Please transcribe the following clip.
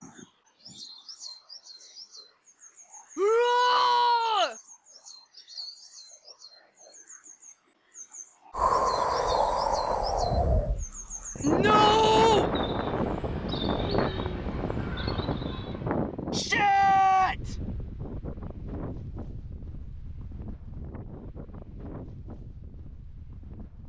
No! Shit!